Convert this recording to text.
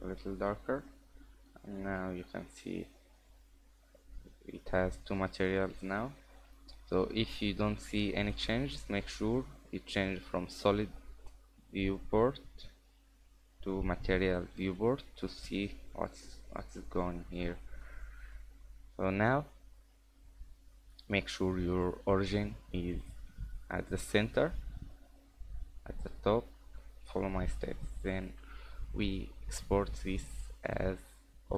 a little darker, and now you can see it has two materials now. So if you don't see any changes, make sure you change from solid viewport to material viewport to see what's going here. So now make sure your origin is at the center, at the top. Follow my steps, then we export this as